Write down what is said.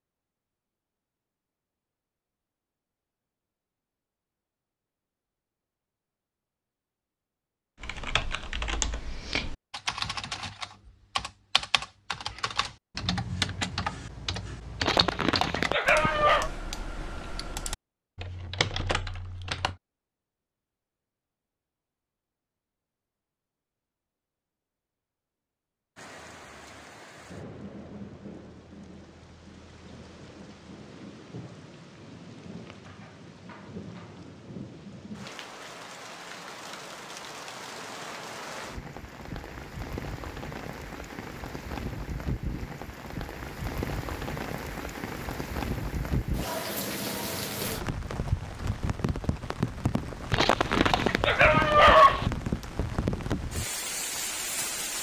(no speech)